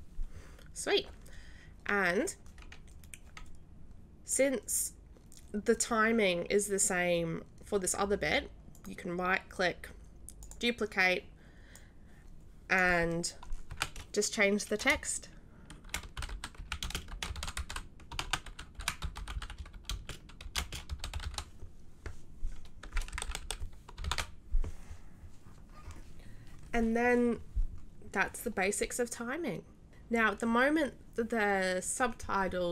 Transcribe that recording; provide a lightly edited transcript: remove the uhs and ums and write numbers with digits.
Sweet. And since the timing is the same for this other bit, you can right click, duplicate, and just change the text. And then that's the basics of timing. Now, at the moment, the subtitles